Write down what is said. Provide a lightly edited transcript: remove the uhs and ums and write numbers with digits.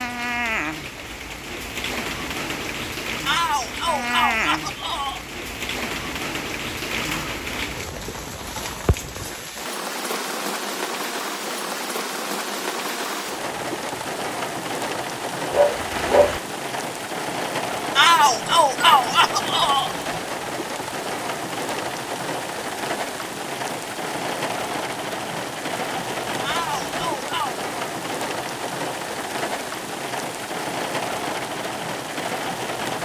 (no speech)